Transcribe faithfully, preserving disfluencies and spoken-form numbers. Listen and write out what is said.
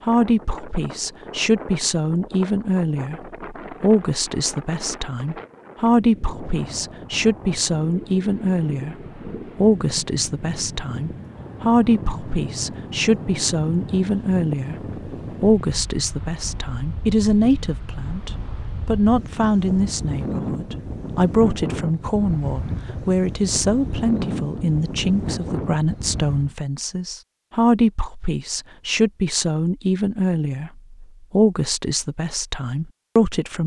Hardy poppies should be sown even earlier. August is the best time. Hardy poppies should be sown even earlier. August is the best time. Hardy poppies should be sown even earlier. August is the best time. It is a native plant, but not found in this neighbourhood. I brought it from Cornwall, where it is so plentiful in the chinks of the granite stone fences. Hardy poppies should be sown even earlier. August is the best time. Brought it from